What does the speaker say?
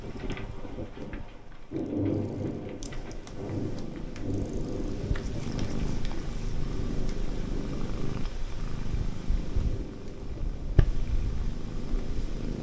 (no speech)